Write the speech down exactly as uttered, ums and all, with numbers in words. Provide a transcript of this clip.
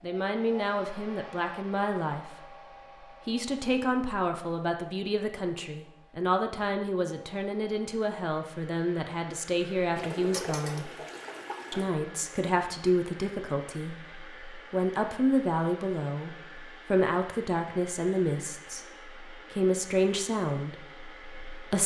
They remind me now of him that blackened my life. He used to take on powerful about the beauty of the country, and all the time he was a-turnin' it into a hell for them that had to stay here after he was gone. Nights could have to do with the difficulty, when up from the valley below, from out the darkness and the mists, came a strange sound.